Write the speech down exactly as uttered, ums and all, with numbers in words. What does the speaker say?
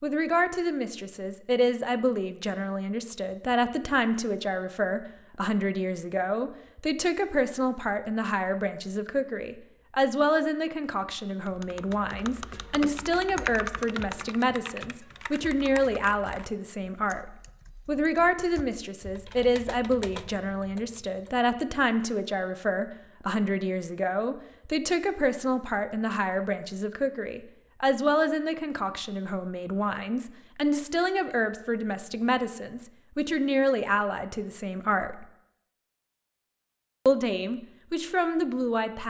With regard to the mistresses, it is, I believe, generally understood that at the time to which I refer, a hundred years ago, they took a personal part in the higher branches of cookery, as well as in the concoction of homemade wines, and distilling of herbs for domestic medicines, which are nearly allied to the same art. With regard to the mistresses, it is, I believe, generally understood that at the time to which I refer, a hundred years ago, they took a personal part in the higher branches of cookery, as well as in the concoction of homemade wines, and distilling of herbs for domestic medicines, which are nearly allied to the same art. Dame, which from the blue-eyed